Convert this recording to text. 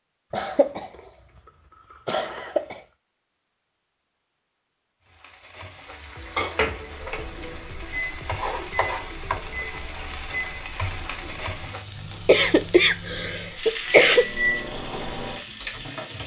(no speech)